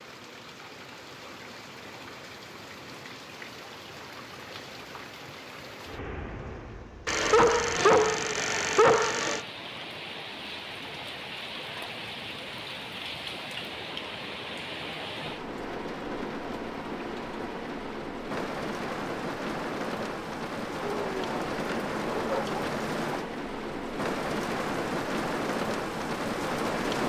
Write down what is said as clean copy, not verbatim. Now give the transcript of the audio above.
(no speech)